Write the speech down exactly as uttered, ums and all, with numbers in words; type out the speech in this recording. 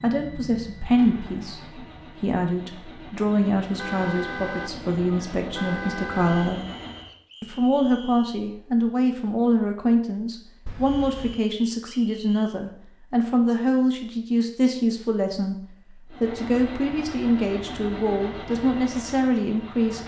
"I don't possess a penny piece," he added, drawing out his trousers pockets for the inspection of Mister Carlyle. From all her party, and away from all her acquaintance, one mortification succeeded another, and from the whole she deduced this useful lesson, that to go previously engaged to a ball does not necessarily increase